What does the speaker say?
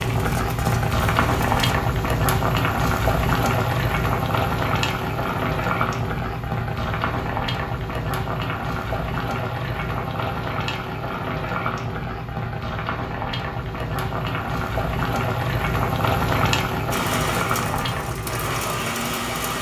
(no speech)